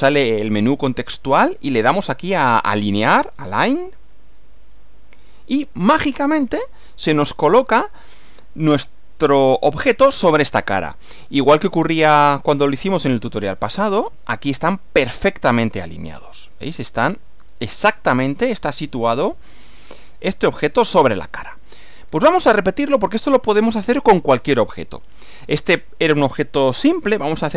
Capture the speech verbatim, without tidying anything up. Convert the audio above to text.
Sale el menú contextual y le damos aquí a alinear, align, y mágicamente se nos coloca nuestro objeto sobre esta cara. Igual que ocurría cuando lo hicimos en el tutorial pasado, aquí están perfectamente alineados. ¿Veis? Están exactamente, está situado este objeto sobre la cara. Pues vamos a repetirlo porque esto lo podemos hacer con cualquier objeto. Este era un objeto simple, vamos a hacer